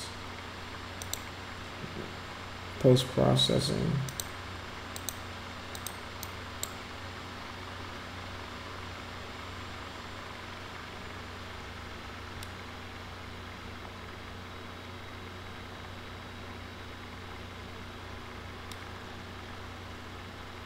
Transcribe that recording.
Post-processing.